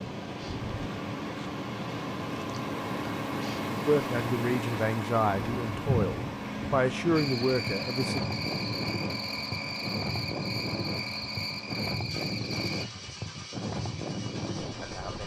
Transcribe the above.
Worker under the region of anxiety and toil by assuring the worker of the